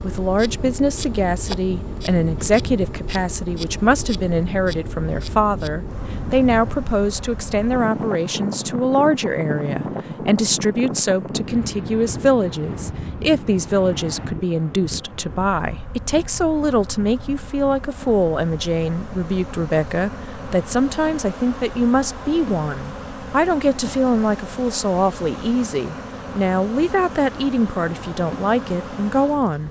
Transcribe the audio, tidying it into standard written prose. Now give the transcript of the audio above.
With large business sagacity and an executive capacity which must have been inherited from their father, they now proposed to extend their operations to a larger area and distribute soap to contiguous villages, if these villages could be induced to buy. "It takes so little to make you feel like a fool, Emma Jane," rebuked Rebecca, "that sometimes I think that you must be one." "I don't get to feeling like a fool so awfully easy. Now leave out that eating part if you don't like it, and go on."